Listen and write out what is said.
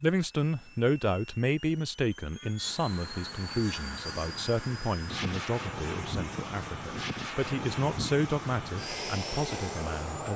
Livingstone, no doubt, may be mistaken in some of his conclusions about certain points in the geography of Central Africa, but he is not so dogmatic and positive a man as